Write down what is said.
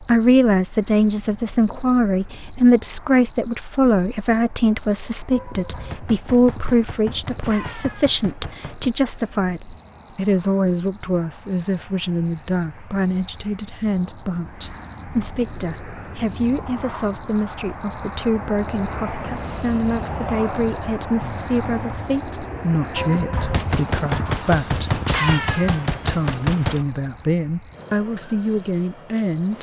I realized the dangers of this inquiry and the disgrace that would follow if our attempt was suspected before proof reached a point sufficient to justify it. It has always looked to us as if written in the dark by an agitated hand, but... Inspector, have you ever solved the mystery of the 2 broken coffee cups found amongst the debris at Mrs. Fairbrother's feet? Not yet, he cried, but you can tell me anything about them. I will see you again, and